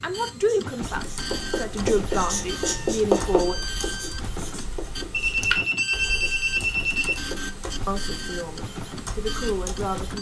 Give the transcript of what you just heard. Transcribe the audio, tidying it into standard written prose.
And what do you confess? Said the Judge blandly, leaning forward. Answered Fiona, with a cool and rather